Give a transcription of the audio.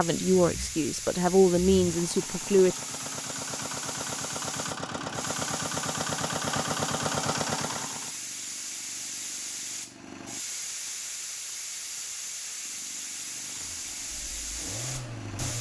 haven't your excuse, but have all the means and superfluity.